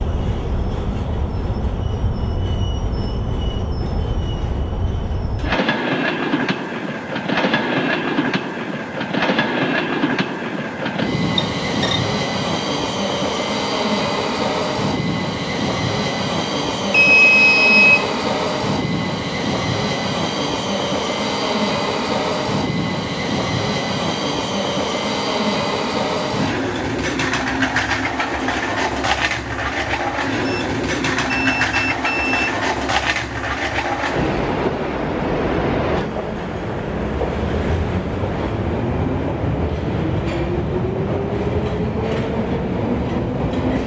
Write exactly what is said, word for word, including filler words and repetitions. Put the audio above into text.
(no speech)